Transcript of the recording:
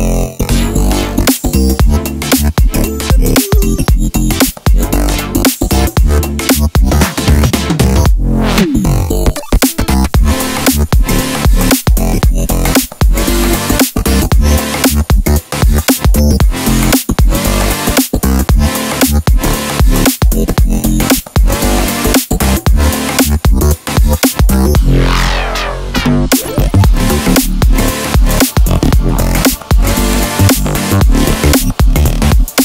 (no speech)